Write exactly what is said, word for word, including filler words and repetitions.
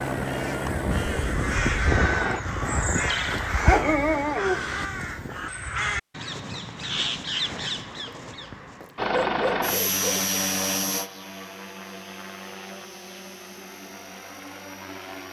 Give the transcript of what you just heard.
(no speech)